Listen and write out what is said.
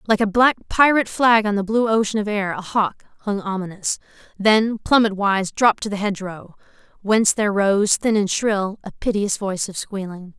Like a black pirate flag on the blue ocean of air, a hawk hung ominous. Then, plummet-wise, dropped to the hedgerow, whence there rose, thin and shrill, a piteous voice of squealing.